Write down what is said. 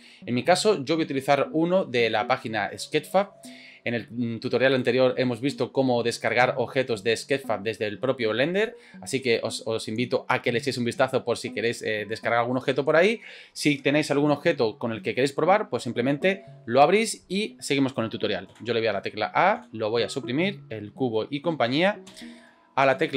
En mi caso, yo voy a utilizar uno de la página Sketchfab. En el tutorial anterior hemos visto cómo descargar objetos de Sketchfab desde el propio Blender, así que os invito a que le echéis un vistazo por si queréis descargar algún objeto por ahí. Si tenéis algún objeto con el que queréis probar, pues simplemente lo abrís y seguimos con el tutorial. Yo le voy a la tecla A, lo voy a suprimir, el cubo y compañía, a la tecla